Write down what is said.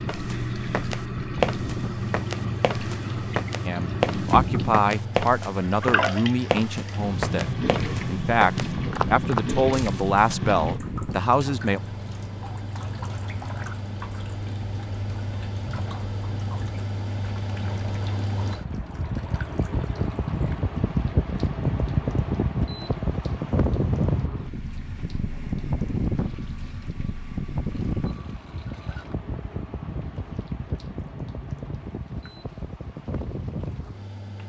Occupy part of another roomy ancient homestead. In fact, after the tolling of the last bell, the houses may